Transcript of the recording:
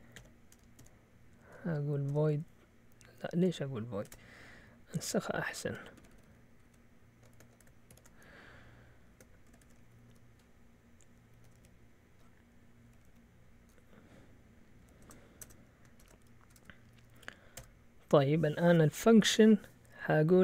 اقول void، لا ليش اقول void، انسخها احسن. طيب الان الفانكشن هقول